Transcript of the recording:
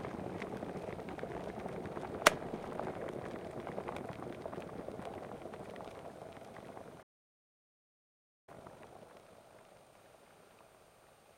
(no speech)